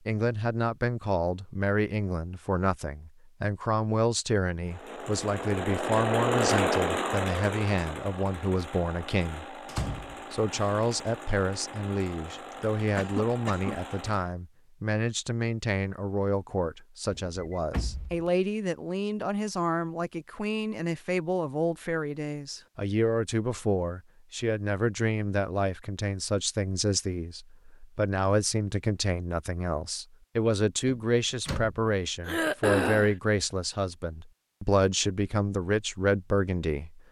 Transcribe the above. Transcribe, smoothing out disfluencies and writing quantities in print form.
England had not been called Merry England for nothing, and Cromwell's tyranny was likely to be far more resented than the heavy hand of one who was born a king. So Charles at Paris and Liege, though he had little money at the time, managed to maintain a royal court such as it was. A lady that leaned on his arm like a queen in a fable of old fairy days. A year or two before, she had never dreamed that life contained such things as these, but now it seemed to contain nothing else. It was a too gracious preparation for a very graceless husband. Blood should become the rich red burgundy,